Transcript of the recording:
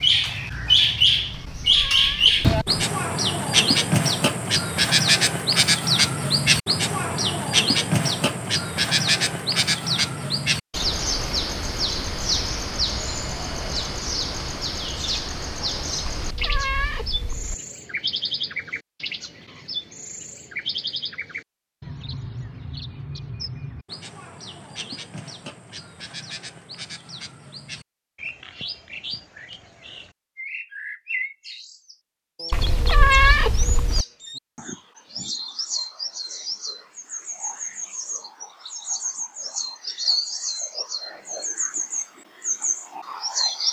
(no speech)